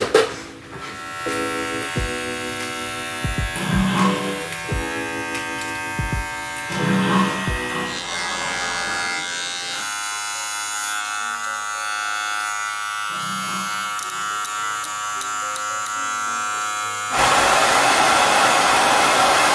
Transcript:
(no speech)